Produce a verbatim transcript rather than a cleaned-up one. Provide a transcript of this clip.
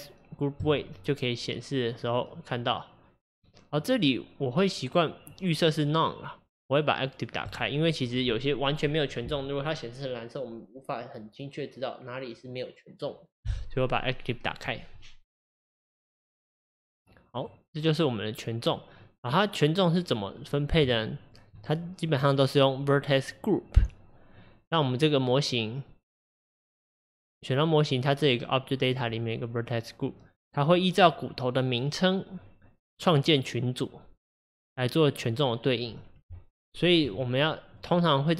group weight 就可以显示的时候看到。好，这里我会习惯预设是 none 啦，我会把 active 打开，因为其实有些完全没有权重，如果它显示成蓝色，我们无法很精确知道哪里是没有权重，所以我把 active 打开。好，这就是我们的权重。啊，它权重是怎么分配的呢？它基本上都是用 vertex group。让我们这个模型选到模型，它这有一个 object data 里面有一个 vertex group， 它会依照骨头的名称创建群组来做权重的对应，所以我们要通常会在